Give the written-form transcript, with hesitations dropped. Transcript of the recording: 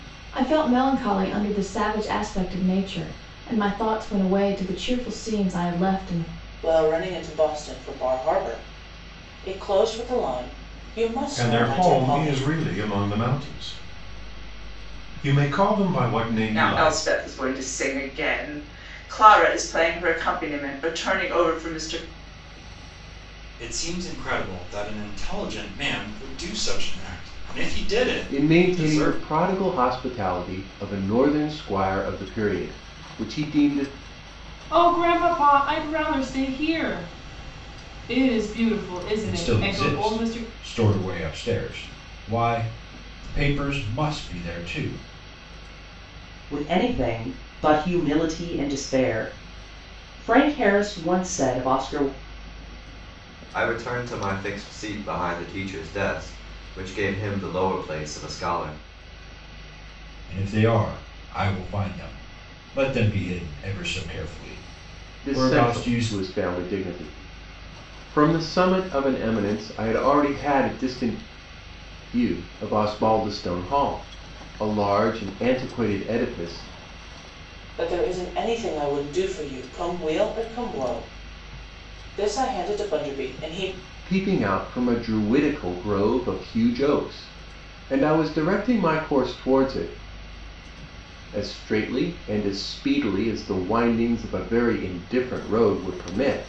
I felt melancholy under the savage aspect of nature, and my thoughts went away to the cheerful scenes I had left in. Well, running into Boston from Bar Harbor. It closed with a line, "You must know." And their home is really among the mountains. You may call them by what name you like. Now Elspeth is going to sing again. Clara is playing her accompaniment, or turning over for Mr. It seems incredible that an intelligent man would do such an act. And if he did it... It maintained the prodigal hospitality of a northern squire of the period, which he deemed it... Oh, Grandpapa, I'd rather stay here. It is beautiful, isn't it? Still exists, stored away upstairs. Why, the papers must be there too. With anything but humility and despair. Frank Harris once said of Oscar... I returned to my fixed seat behind the teacher's desk, which gave him the lower place of a scholar. And if they are, I will find them. Let them be hidden ever so carefully. This central to his family dignity. From the summit of an eminence, I had already had a distant view of Osbaldistone Hall, a large and antiquated edifice. But there isn't anything I wouldn't do for you, come weal or come woe. This I handed to Bunderby, and he... Peeping out from a druidical grove of huge oaks, and I was directing my course towards it, as straightly and as speedily as the windings of a very indifferent road would permit.